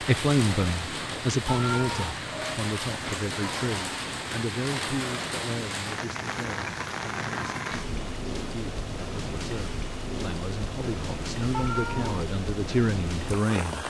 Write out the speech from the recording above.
A flame burning, as upon an altar, on the top of every tree, and a very cool flame in the distant air, and flowers and hollyhocks no longer cowered under the tyranny of the rain.